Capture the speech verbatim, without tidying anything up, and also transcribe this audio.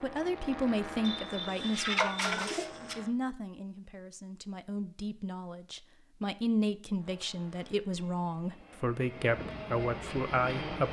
What other people may think of the rightness or wrongness is nothing in comparison to my own deep knowledge, my innate conviction that it was wrong. For they kept a watchful eye upon